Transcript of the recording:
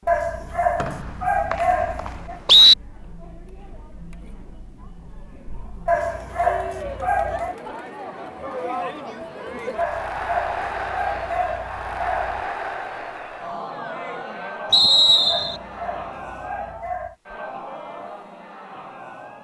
(no speech)